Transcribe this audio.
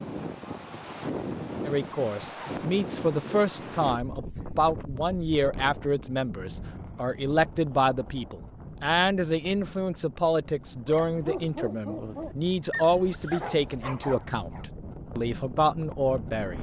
Culinary Course meets for the first time about 1 year after its members are elected by the people, and the influence of politics during the interim needs always to be taken into account, forgotten or buried.